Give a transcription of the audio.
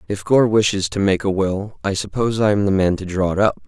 If Gore wishes to make a will, I suppose I am the man to draw it up.